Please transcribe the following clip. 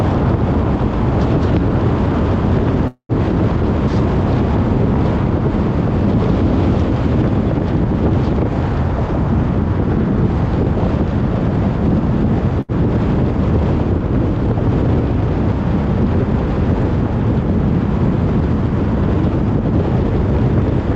(no speech)